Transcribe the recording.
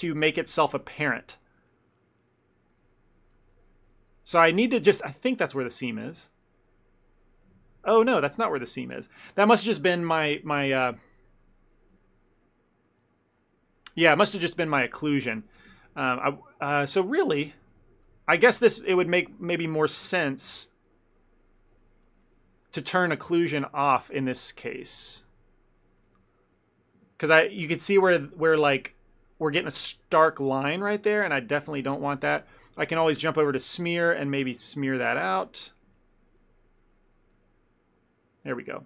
to make itself apparent. So I need to just, I think that's where the seam is. Oh no, that's not where the seam is. That must have just been yeah, it must have just been my occlusion. So really, I guess it would make maybe more sense to turn occlusion off in this case. Because you can see where like we're getting a stark line right there, and I definitely don't want that. I can always jump over to smear and maybe smear that out. There we go.